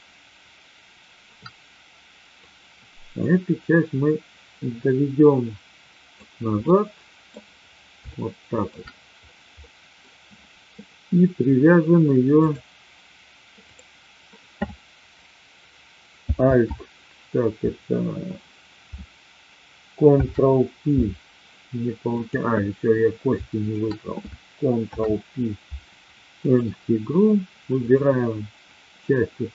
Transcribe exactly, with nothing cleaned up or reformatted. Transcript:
Эту часть мы доведем назад. Вот так вот. И привяжем ее Alt. Так, это Ctrl-P. Не получается. А, еще я кости не выбрал. Ctrl-P. Configure. Выбираем часть